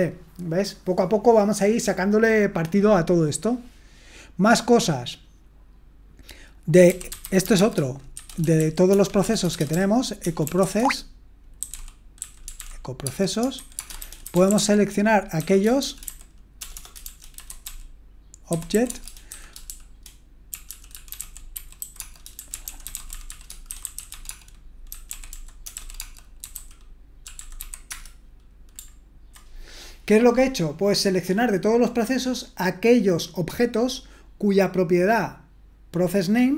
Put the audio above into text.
¿Ves? Poco a poco vamos a ir sacándole partido a todo esto. Más cosas. Esto es otro. De todos los procesos que tenemos, ecoprocesos. Podemos seleccionar aquellos. Object. ¿Qué es lo que he hecho? Pues seleccionar de todos los procesos aquellos objetos cuya propiedad process name